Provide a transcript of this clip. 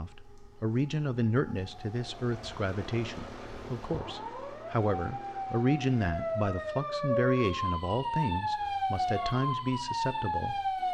a region of inertness to this Earth's gravitation, of course. However, a region that, by the flux and variation of all things, must at times be susceptible